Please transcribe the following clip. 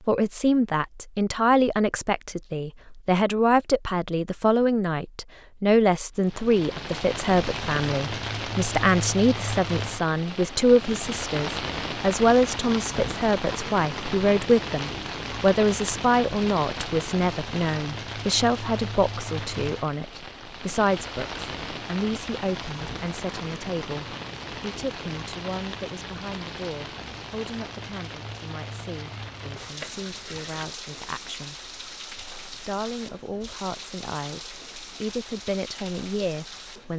for it seemed that, entirely unexpectedly, they had arrived at Padley the following night no less than 3 of the Fitzherbert family, Mr. Anthony, the 7th son, with 2 of his sisters, as well as Thomas Fitzherbert's wife, who rode with them. Whether as a spy or not was never known. The shelf had a box or 2 on it, besides books, and these he opened and set on the table. He took him to one that was behind the door, holding up the candle that he might see. Lincoln seemed to be aroused into action. Darling of all hearts and eyes, Edith had been at home a year when